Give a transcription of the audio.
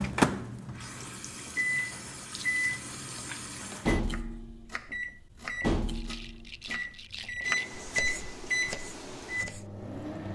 (no speech)